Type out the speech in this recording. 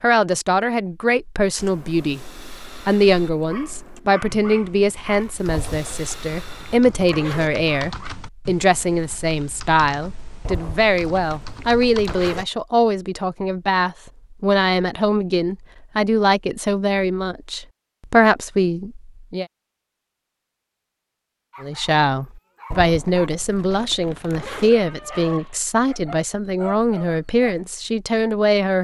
Her eldest daughter had great personal beauty, and the younger ones, by pretending to be as handsome as their sister, imitating her air, in dressing in the same style, did very well. I really believe I shall always be talking of Bath when I am at home again. I do like it so very much. Perhaps we really shall. By his notice, and blushing from the fear of its being excited by something wrong in her appearance, she turned away her